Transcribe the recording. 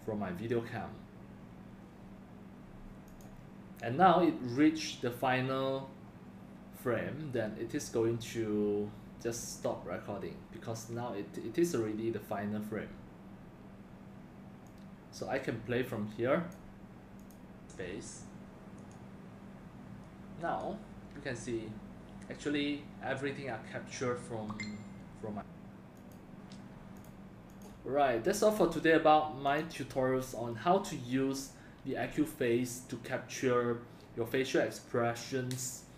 from my video cam. And now it reached the final frame, then it is going to just stop recording, because now it is already the final frame. So I can play from here, space. Now you can see actually everything I captured from my. Right, that's all for today about my tutorials on how to use the Accuface to capture your facial expressions